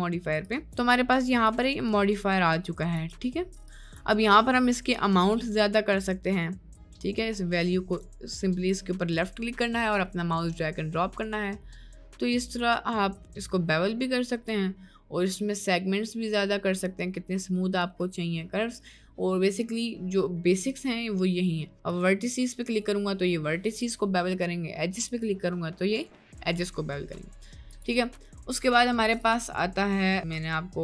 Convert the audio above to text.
Modifier पे। तो हमारे पास यहाँ पर एक मॉडिफायर आ चुका है, ठीक है। अब यहाँ पर हम इसके अमाउंट ज़्यादा कर सकते हैं, ठीक है। इस वैल्यू को सिंपली इसके ऊपर लेफ़्ट क्लिक करना है और अपना माउस ड्रैग एंड ड्रॉप करना है। तो इस तरह आप इसको बेवल भी कर सकते हैं और इसमें सेगमेंट्स भी ज़्यादा कर सकते हैं, कितने स्मूथ आपको चाहिए कर्व्स। और बेसिकली जो बेसिक्स हैं वो यही हैं। अब वर्टिसेस पे क्लिक करूँगा तो ये वर्टिसेस को बेवल करेंगे, एजेस पे क्लिक करूँगा तो ये एजेस को बेवल करेंगे, ठीक है। उसके बाद हमारे पास आता है, मैंने आपको